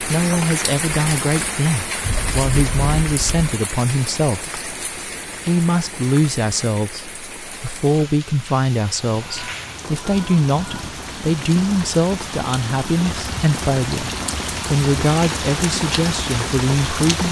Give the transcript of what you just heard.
No one has ever done a great thing while his mind was centered upon himself. We must lose ourselves before we can find ourselves. If they do not, they doom themselves to unhappiness and failure, and regards every suggestion for the improvement